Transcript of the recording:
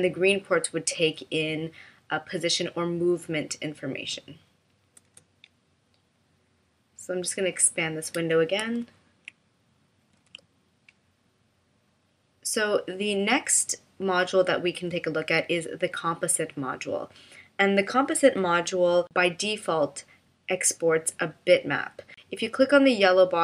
The green ports would take in position or movement information. So I'm just going to expand this window again. So the next module that we can take a look at is the composite module. And the composite module by default exports a bitmap. If you click on the yellow box